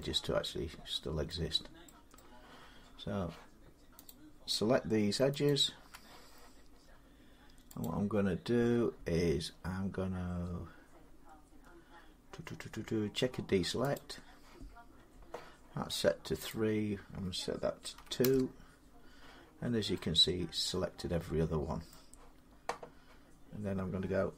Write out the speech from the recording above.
just to actually still exist. So select these edges, and what I'm going to do is I'm going to check and deselect. That's set to 3. I'm going to set that to 2, and as you can see, it's selected every other one. And then I'm going to go